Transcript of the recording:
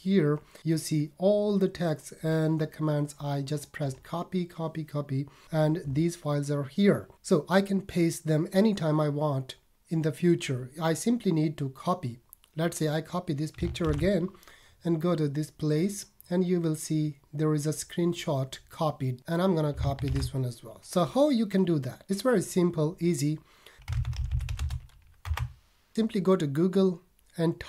here you see all the text and the commands. I just pressed copy, copy, copy, and these files are here. So I can paste them anytime I want in the future. I simply need to copy. Let's say I copy this picture again and go to this place, and you will see there is a screenshot copied, and I'm gonna copy this one as well. So how you can do that? It's very simple, easy. Simply go to Google and